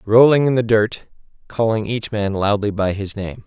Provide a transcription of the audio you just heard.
rolling in the dirt, calling each man loudly by his name.